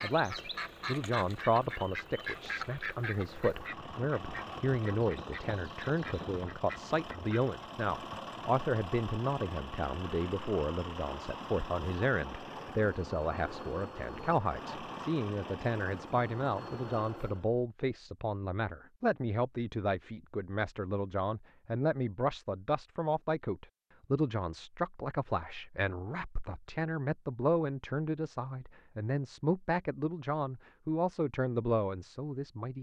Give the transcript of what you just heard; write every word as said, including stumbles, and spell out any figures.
At last, Little John trod upon a stick which snapped under his foot, whereupon, hearing the noise, the tanner turned quickly and caught sight of the yeoman. Now, Arthur had been to Nottingham town the day before Little John set forth on his errand, there to sell a half-score of tanned cowhides. Seeing that the tanner had spied him out, Little John put a bold face upon the matter. "Let me help thee to thy feet, good master Little John, and let me brush the dust from off thy coat." Little John struck like a flash, and rap! The tanner met the blow and turned it aside, and then smote back at Little John, who also turned the blow, and so this mighty